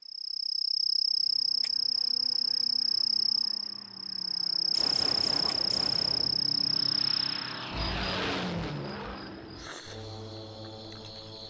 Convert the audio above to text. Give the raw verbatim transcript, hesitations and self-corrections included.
(no speech)